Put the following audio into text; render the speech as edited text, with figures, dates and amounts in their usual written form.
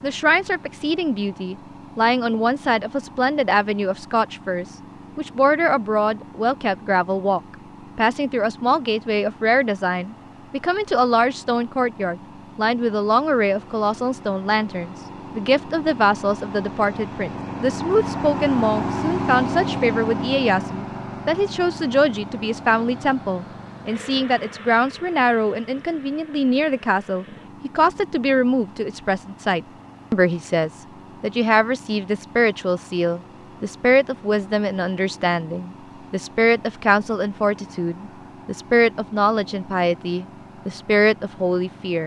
The shrines are of exceeding beauty, lying on one side of a splendid avenue of Scotch firs, which border a broad, well-kept gravel walk. Passing through a small gateway of rare design, we come into a large stone courtyard, lined with a long array of colossal stone lanterns, the gift of the vassals of the departed prince. The smooth-spoken monk soon found such favor with Ieyasu that he chose Tsujoji to be his family temple, and seeing that its grounds were narrow and inconveniently near the castle, he caused it to be removed to its present site. Remember, he says, that you have received the spiritual seal, the spirit of wisdom and understanding, the spirit of counsel and fortitude, the spirit of knowledge and piety, the spirit of holy fear.